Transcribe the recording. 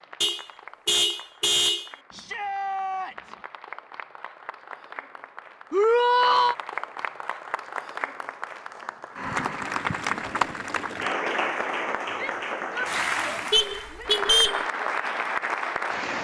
(no speech)